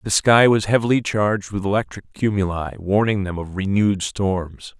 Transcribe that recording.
The sky was heavily charged with electric cumuli, warning them of renewed storms.